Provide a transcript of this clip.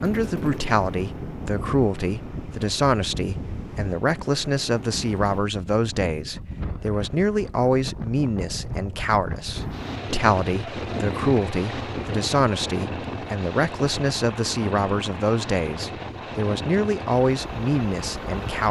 Under the brutality, the cruelty, the dishonesty, and the recklessness of the sea robbers of those days, there was nearly always meanness and cowardice. Brutality, the cruelty, the dishonesty, and the recklessness of the sea robbers of those days, there was nearly always meanness and cowardice.